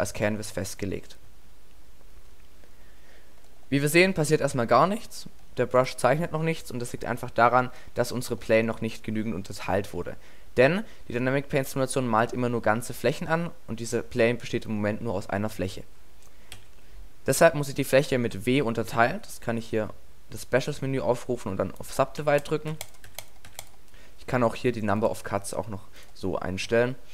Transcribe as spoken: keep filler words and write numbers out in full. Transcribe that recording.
als Canvas festgelegt. Wie wir sehen, passiert erstmal gar nichts. Der Brush zeichnet noch nichts und das liegt einfach daran, dass unsere Plane noch nicht genügend unterteilt wurde. Denn die Dynamic Paint Simulation malt immer nur ganze Flächen an und diese Plane besteht im Moment nur aus einer Fläche. Deshalb muss ich die Fläche mit W unterteilen. Das kann ich hier das Specials Menü aufrufen und dann auf Subdivide drücken. Ich kann auch hier die Number of Cuts auch noch so einstellen.